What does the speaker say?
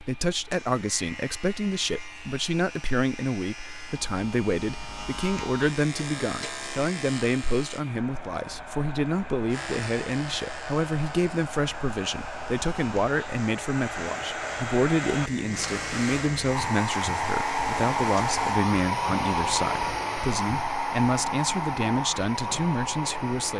They touched at Augustine, expecting the ship, but she not appearing in a week, the time they waited, the king ordered them to be gone, telling them they imposed on him with lies, for he did not believe they had any ship. However, he gave them fresh provision. They took in water and made for Methelage. He boarded in the instant, and made themselves masters of her, without the loss of a man on either side. Prisoner, and must answer the damage done to 2 merchants who were slaves.